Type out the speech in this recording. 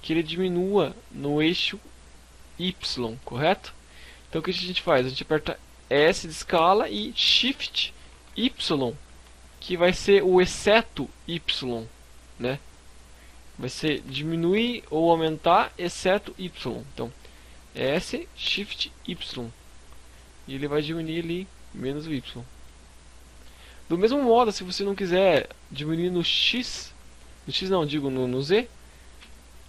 que ele diminua no eixo Y, correto? Então o que a gente faz? A gente aperta S de escala e Shift Y, que vai ser o exceto Y, né? Vai ser diminuir ou aumentar exceto Y. Então, S, Shift Y. E ele vai diminuir ali menos o Y. Do mesmo modo, se você não quiser diminuir no X, no Z,